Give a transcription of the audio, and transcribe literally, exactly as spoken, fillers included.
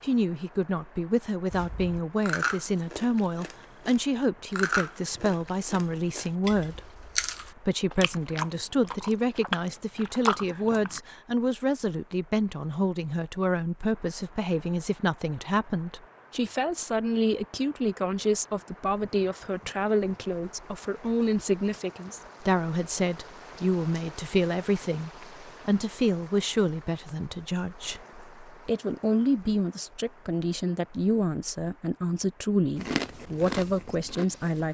She knew he could not be with her without being aware of this inner turmoil, and she hoped he would break the spell by some releasing word. But she presently understood that he recognized the futility of words and was resolutely bent on holding her to her own purpose of behaving as if nothing had happened. She felt suddenly acutely conscious of the poverty of her travelling clothes, of her own insignificance. Darrow had said, "You were made to feel everything," and to feel was surely better than to judge. "It will only be on the strict condition that you answer, and answer truly, whatever questions I like